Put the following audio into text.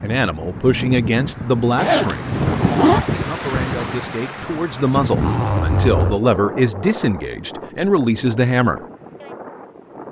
An animal pushing against the black string. Toss the upper end of the stake towards the muzzle until the lever is disengaged and releases the hammer.